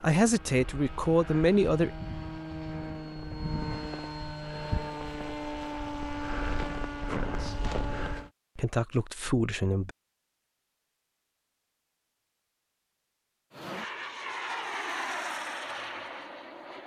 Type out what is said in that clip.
I hesitate to recall the many other Kentucky looked foolish and embarrassed.